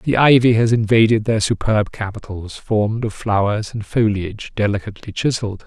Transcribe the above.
The ivy has invaded their superb capitals, formed of flowers and foliage delicately chiseled.